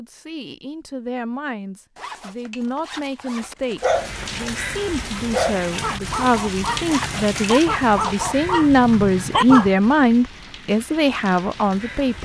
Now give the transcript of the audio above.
see into their minds. They do not make a mistake. They seem to do so because we think that they have the same numbers in their mind as they have on the paper.